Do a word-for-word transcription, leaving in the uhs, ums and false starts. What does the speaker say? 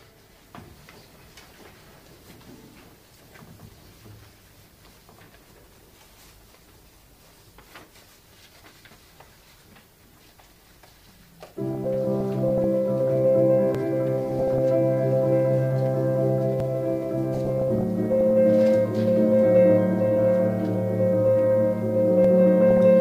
(no speech)